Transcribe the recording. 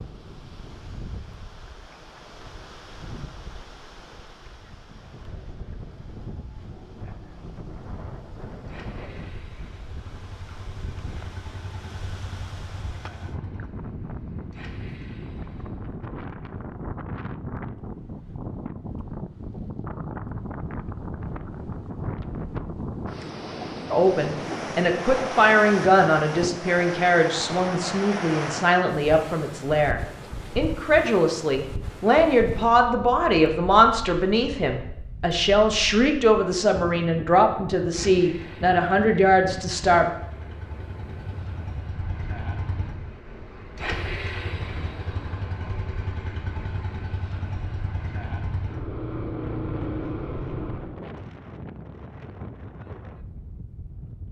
Open, and a quick-firing gun on a disappearing carriage swung smoothly and silently up from its lair. Incredulously, Lanyard pawed the body of the monster beneath him. A shell shrieked over the submarine and dropped into the sea, not 100 yards to start.